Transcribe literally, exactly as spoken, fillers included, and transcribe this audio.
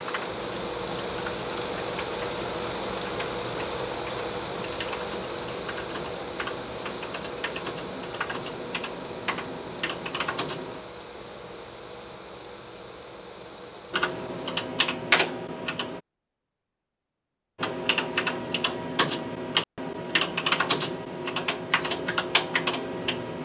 (no speech)